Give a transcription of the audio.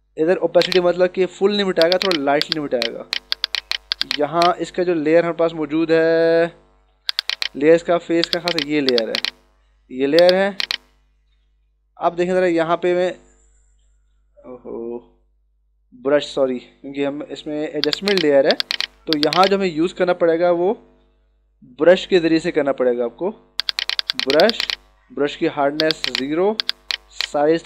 इधर ओपेसिटी मतलब कि फुल नहीं मिटाएगा, थोड़ा लाइटली मिटाएगा। यहाँ इसका जो लेयर हमारे पास मौजूद है, लेयर्स का फेस का खास ये लेयर है, ये लेयर है। आप देखें ज़रा यहाँ पे मैं ब्रश, सॉरी, क्योंकि हम इसमें एडजस्टमेंट लेयर है, तो यहाँ जो हमें यूज़ करना पड़ेगा वो ब्रश के ज़रिए से करना पड़ेगा आपको। ब्रश की हार्डनेस 0, साइज